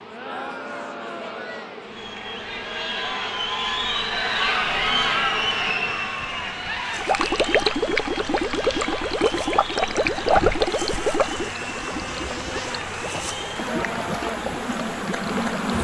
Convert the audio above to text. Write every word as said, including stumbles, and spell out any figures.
(no speech)